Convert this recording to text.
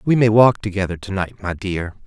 We may walk together tonight, my dear.